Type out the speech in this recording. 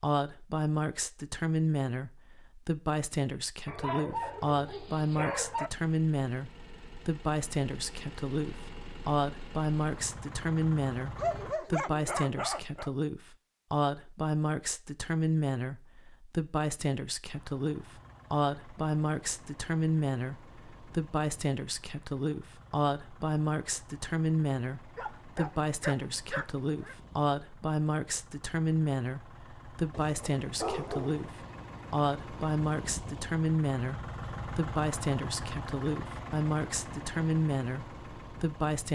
Awed by Mark's determined manner, the bystanders kept aloof. Awed by Mark's determined manner, the bystanders kept aloof. Awed by Mark's determined manner, the bystanders kept aloof. Awed by Mark's determined manner, the bystanders kept aloof. Awed by Mark's determined manner, the bystanders kept aloof. Awed by Mark's determined manner, the bystanders kept aloof. Awed by Mark's determined manner, the bystanders kept aloof. Awed by Mark's determined manner, the bystanders kept aloof. By Mark's determined manner, the bystanders